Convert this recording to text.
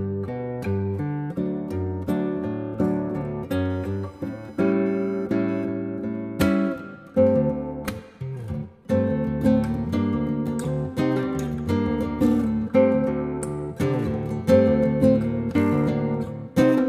(no speech)